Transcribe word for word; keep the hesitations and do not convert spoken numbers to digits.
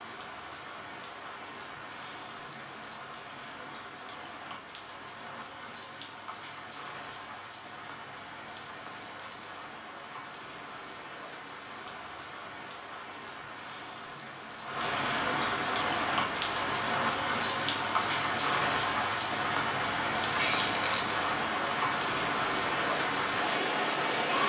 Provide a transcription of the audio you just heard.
(no speech)